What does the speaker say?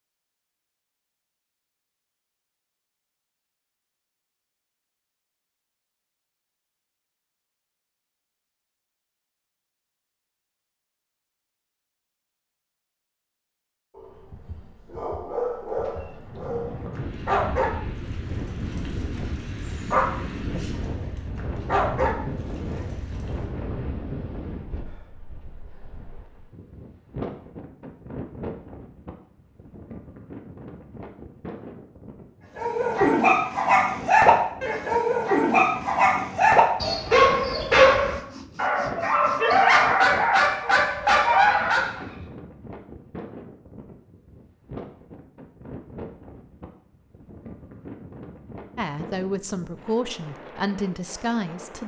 Though with some precaution and in disguise, to